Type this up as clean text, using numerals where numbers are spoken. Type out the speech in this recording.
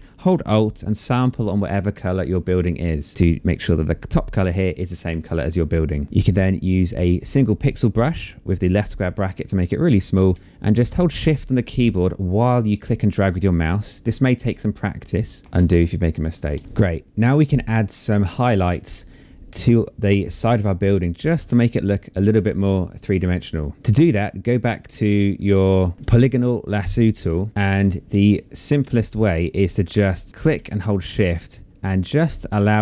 Hold Alt and sample on whatever color your building is to make sure that the top color here is the same color as your building. You can then use a single pixel brush with the left square bracket to make it really small, and just hold Shift on the keyboard while you click and drag with your mouse. This may take some practice. Undo if you make a mistake. Great. Now we can add some highlights to the side of our building just to make it look a little bit more three-dimensional. To do that, go back to your polygonal lasso tool, and the simplest way is to just click and hold Shift and just allow